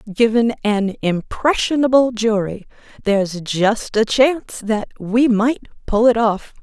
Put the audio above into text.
Given an impressionable jury, there's just a chance that we might pull it off.